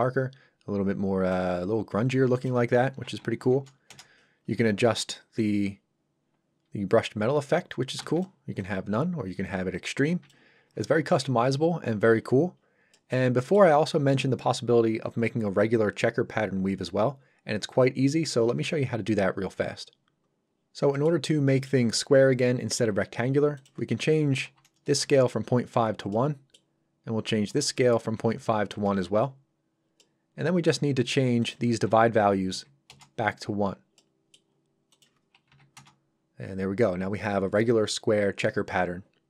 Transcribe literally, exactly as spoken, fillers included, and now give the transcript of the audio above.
darker, a little bit more, uh, a little grungier looking like that, which is pretty cool. You can adjust the, the brushed metal effect, which is cool. You can have none, or you can have it extreme. It's very customizable and very cool. And before, I also mentioned the possibility of making a regular checker pattern weave as well, and it's quite easy, so let me show you how to do that real fast. So in order to make things square again instead of rectangular, we can change this scale from zero point five to one, and we'll change this scale from zero point five to one as well. And then we just need to change these divide values back to one. And there we go. Now we have a regular square checker pattern